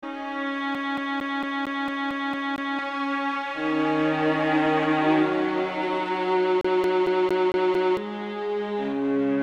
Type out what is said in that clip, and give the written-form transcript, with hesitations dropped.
(no speech)